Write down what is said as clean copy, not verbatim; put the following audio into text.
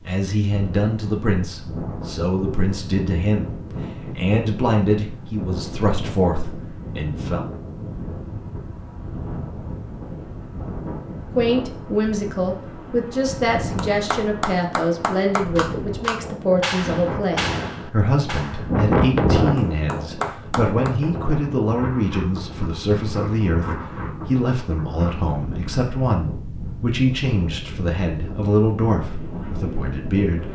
As he had done to the prince, so the prince did to him, and blinded he was thrust forth and fell. Quaint, whimsical, with just that suggestion of pathos blended with it which makes the portions of a play. Her husband had 18 heads, but when he quitted the lower regions for the surface of the earth, he left them all at home except one, which he changed for the head of a little dwarf with a pointed beard.